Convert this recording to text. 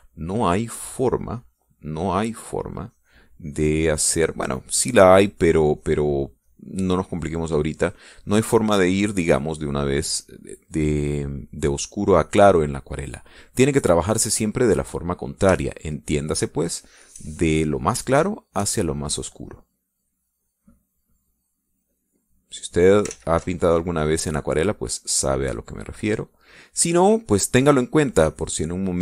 no hay forma de hacer, bueno, sí la hay, pero no nos compliquemos ahorita. No hay forma de ir, digamos, de una vez de oscuro a claro en la acuarela. Tiene que trabajarse siempre de la forma contraria. Entiéndase, pues, de lo más claro hacia lo más oscuro. Si usted ha pintado alguna vez en acuarela, pues sabe a lo que me refiero. Si no, pues téngalo en cuenta por si en un momento